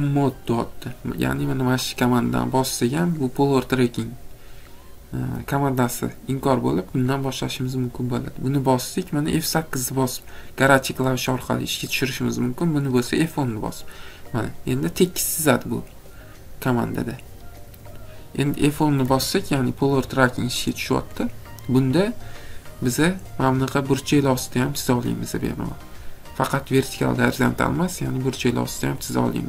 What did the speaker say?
mod deyapti. Ya'ni mana shu komandani bossak ham bu polar tracking komandasi inkor bo'lib, bundan boshlashimiz mumkin bo'ladi. Buni bossak, mana F8 ni bosib, garchi klavish orqali ishga tushirishimiz mumkin. Buni bo'lsa F10 ni bosib. Mana endi tekis chizadi bu komandada. Endi F10 ni bossak, ya'ni polar tracking ishga tushyapti. Bunda biza mana bunaqa burchak ostida ham chiza olamiz bu yerda. Faqat vertikal, horizontal emas, ya'ni burchak ostida ham chiza olamiz.